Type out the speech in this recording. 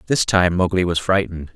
This time Mowgli was frightened.